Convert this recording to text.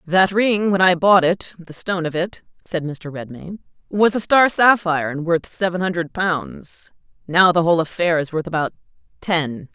"That ring, when I bought it, the stone of it," said Mr. Redmain, "was a star sapphire and worth £700. Now the whole affair is worth about 10.